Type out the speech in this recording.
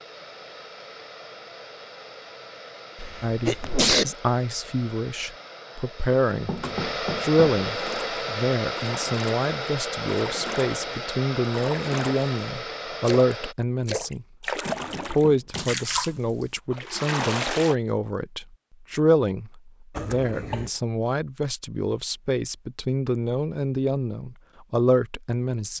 Heidi is ice-feverish, preparing, thrilling, there in some wide vestibule of space between the known and the unknown, alert and menacing, poised for the signal which would send them pouring over it. Thrilling, there in some wide vestibule of space between the known and the unknown, alert and menacing.